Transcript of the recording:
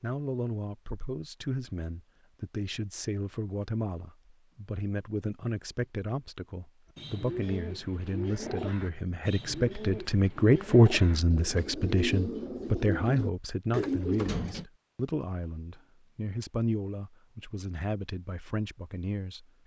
Now Lolonois proposed to his men that they should sail for Guatemala, but he met with an unexpected obstacle. The buccaneers who had enlisted under him had expected to make great fortunes in this expedition, but their high hopes had not been realized. A little island near Hispaniola, which was inhabited by French buccaneers,